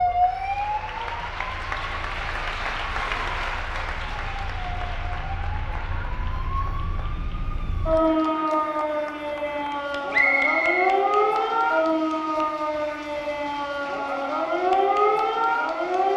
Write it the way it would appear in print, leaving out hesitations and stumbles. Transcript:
(no speech)